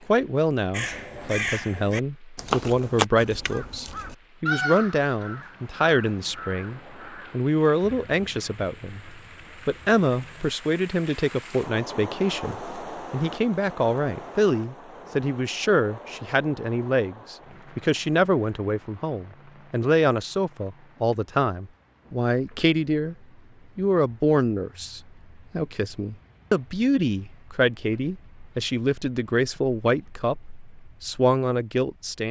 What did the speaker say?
"Quite well now," replied Cousin Helen, with one of her brightest looks. "He was run down and tired in the spring, and we were a little anxious about him. But Emma persuaded him to take a fortnight's vacation, and he came back all right. Billy said he was sure she hadn't any legs, because she never went away from home, and lay on a sofa all the time. Why, Katie dear, you are a born nurse. Now kiss me." "A beauty!" cried Katie, as she lifted the graceful white cup, swung on a gilt stand.